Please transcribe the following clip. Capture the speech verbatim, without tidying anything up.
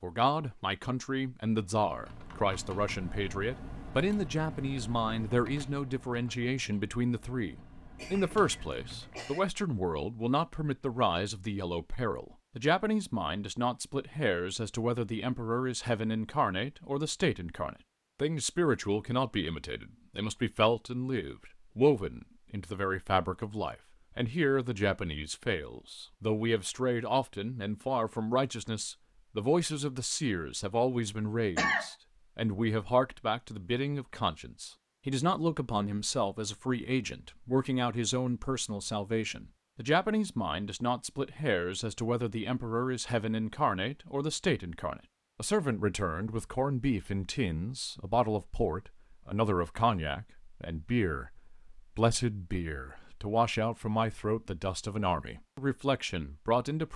"For God, my country, and the Tsar," cries the Russian patriot. But in the Japanese mind, there is no differentiation between the three. In the first place, the Western world will not permit the rise of the Yellow Peril. The Japanese mind does not split hairs as to whether the Emperor is heaven incarnate or the state incarnate. Things spiritual cannot be imitated. They must be felt and lived, woven into the very fabric of life. And here the Japanese fails. Though we have strayed often and far from righteousness, the voices of the seers have always been raised, and we have harked back to the bidding of conscience. He does not look upon himself as a free agent, working out his own personal salvation. The Japanese mind does not split hairs as to whether the Emperor is heaven incarnate or the state incarnate. A servant returned with corned beef in tins, a bottle of port, another of cognac, and beer. Blessed beer, to wash out from my throat the dust of an army. Reflection brought into